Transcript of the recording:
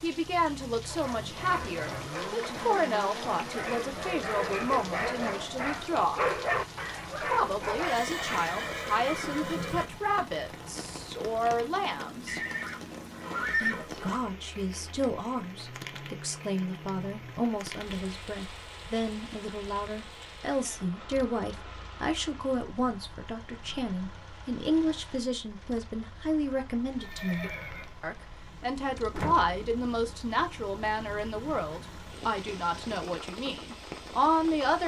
he began to look so much happier that Coronel thought it was a favorable moment in which to withdraw. Probably, as a child, Hyacinth had kept rabbits or lambs. "Thank God she is still ours," exclaimed the father, almost under his breath. Then, a little louder, "Elsie, dear wife, I shall go at once for Dr. Channing, an English physician who has been highly recommended to me." And had replied in the most natural manner in the world, "I do not know what you mean." On the other